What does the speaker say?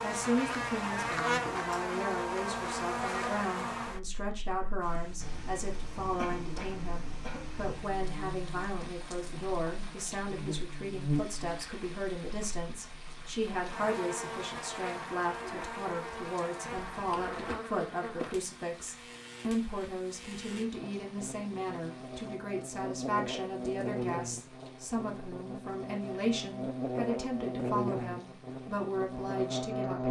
As soon as the king was gone, Ravaliera raised herself on the ground and stretched out her arms as if to follow and detain him. But when, having violently closed the door, the sound of his retreating footsteps could be heard in the distance, she had hardly sufficient strength left to totter towards and fall at the foot of her crucifix. And Porthos continued to eat in the same manner, to the great satisfaction of the other guests, some of whom, from emulation, had attempted to follow him, but were obliged to give up